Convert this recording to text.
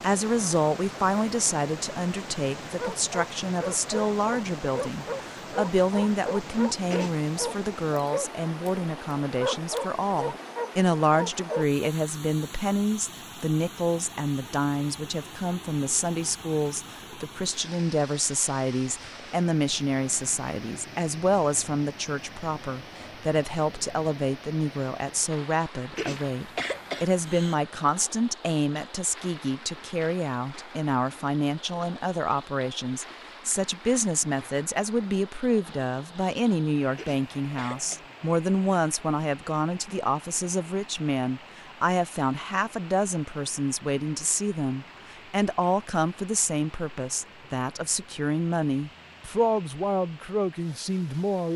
As a result, we finally decided to undertake the construction of a still larger building, a building that would contain rooms for the girls and boarding accommodations for all. In a large degree, it has been the pennies, the nickels, and the dimes which have come from the Sunday schools, the Christian Endeavor societies, and the missionary societies, as well as from the church proper, that have helped to elevate the Negro at so rapid a rate. It has been my constant aim at Tuskegee to carry out, in our financial and other operations, such business methods as would be approved of by any New York banking house. More than once, when I have gone into the offices of rich men, I have found 6 persons waiting to see them, and all come for the same purpose, that of securing money. Frog's wild croaking seemed more